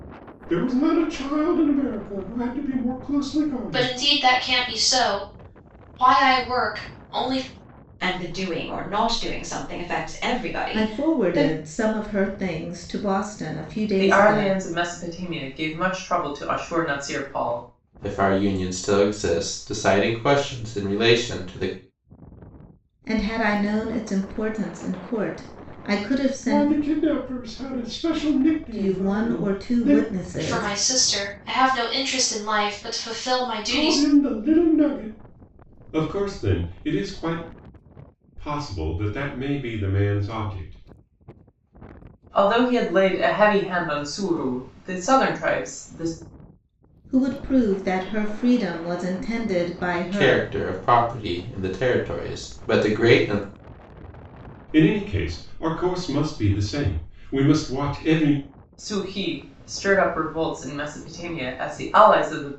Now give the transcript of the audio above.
There was not a child in America who had to be more closely guarded. But indeed that can't be so. Why I work, only... And the doing or not doing something affects everybody. I forwarded some of her things to Boston a few days ago. The Arlians of Mesopotamia gave much trouble to Ashur-Natsir-Pal. If our union still exists, deciding questions in relation to the... And had I known its importance in court, I could have sent... The kidnappers had a special nickname. You 1 or 2 witnesses. For my sister, I have no interest in life but to fulfill my duties. Call him the little nugget. Of course, then, it is quite possible that that may be the man's object. Although he had laid a heavy hand on Suru, the southern tribes... Who would prove that her freedom was intended by her... Character of property in the territories, but the great... In any case, our course must be the same. We must watch every... Suhi stirred up revolts in Mesopotamia as the allies of the...